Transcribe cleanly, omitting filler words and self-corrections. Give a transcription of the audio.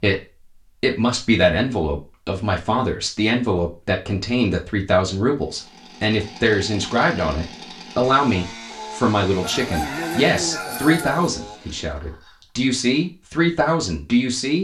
It must be that envelope of my father's, the envelope that contained the 3,000 rubles. And if there's inscribed on it, allow me for my little chicken. Yes, 3,000, he shouted. Do you see? 3,000, do you see?